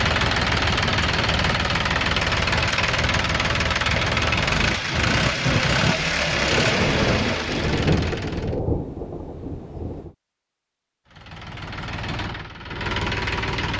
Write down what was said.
(no speech)